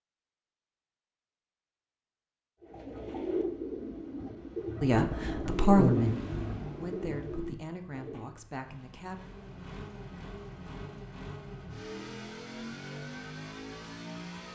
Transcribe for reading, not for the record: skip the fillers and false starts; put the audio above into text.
The Parliament, went there to put the anagram box back in the cabinet.